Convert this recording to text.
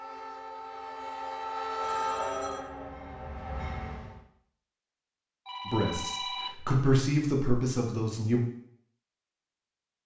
breasts could perceive the purpose of those